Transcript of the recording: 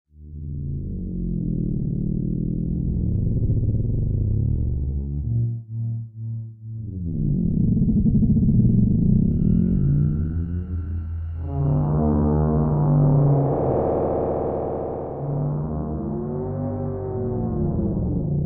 (no speech)